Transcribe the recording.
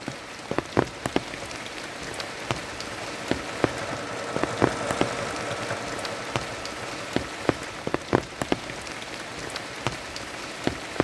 (no speech)